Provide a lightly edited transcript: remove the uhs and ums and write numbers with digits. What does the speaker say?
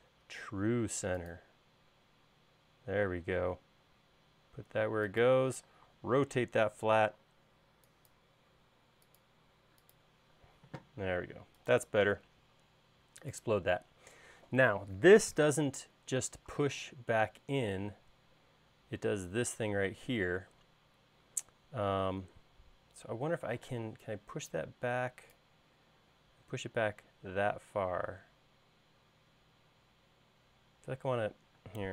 true center. There we go. Put that where it goes. Rotate that flat. There we go. That's better. Explode that. Now, this doesn't just push back in. It does this thing right here. So I wonder if I can I push that back, push it back that far? I feel like I want to, here,